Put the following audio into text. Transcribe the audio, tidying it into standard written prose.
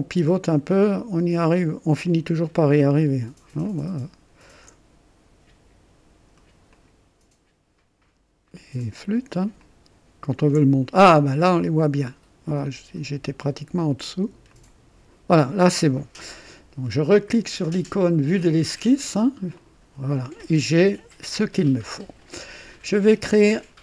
On pivote un peu, on y arrive, on finit toujours par y arriver. Non, voilà. Et flûte, hein, quand on veut le monter. Ah, ben là, on les voit bien. Voilà, j'étais pratiquement en dessous. Voilà, là, c'est bon. Donc, je reclique sur l'icône vue de l'esquisse. Hein, voilà, et j'ai ce qu'il me faut. Je vais créer